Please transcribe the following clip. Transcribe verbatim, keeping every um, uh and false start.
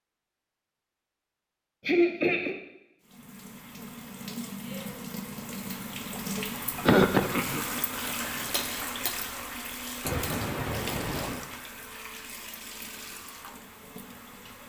(no speech)